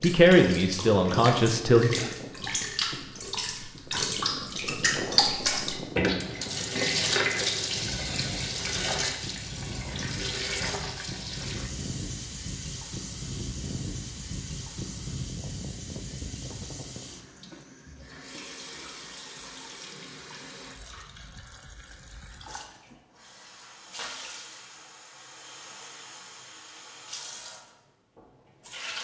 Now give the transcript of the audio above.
He carries me, still unconscious, till he...